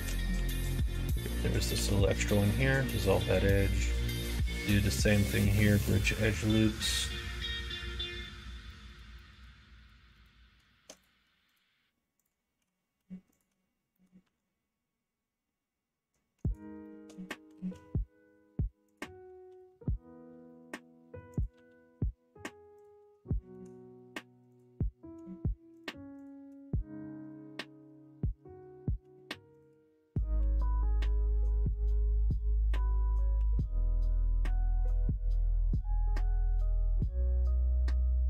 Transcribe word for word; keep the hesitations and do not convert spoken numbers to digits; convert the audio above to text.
There's this little extra one here, dissolve that edge. Do the same thing here, bridge edge loops.